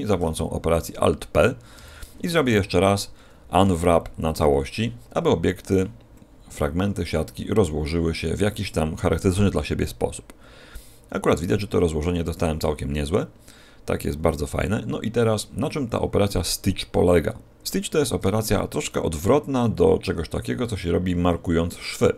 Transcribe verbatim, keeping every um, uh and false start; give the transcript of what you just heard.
za pomocą operacji alt P i zrobię jeszcze raz unwrap na całości, aby obiekty, fragmenty siatki rozłożyły się w jakiś tam charakterystyczny dla siebie sposób. Akurat widać, że to rozłożenie dostałem całkiem niezłe. Tak, jest bardzo fajne. No i teraz, na czym ta operacja stitch polega? Stitch to jest operacja troszkę odwrotna do czegoś takiego, co się robi markując szwy.